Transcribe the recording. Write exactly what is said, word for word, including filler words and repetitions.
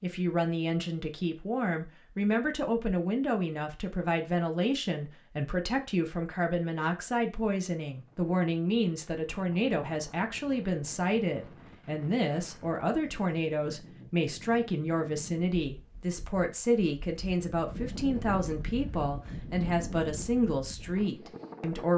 If you run the engine to keep warm, remember to open a window enough to provide ventilation and protect you from carbon monoxide poisoning. The warning means that a tornado has actually been sighted, and this, or other tornadoes, may strike in your vicinity. This port city contains about fifteen thousand people and has but a single street, or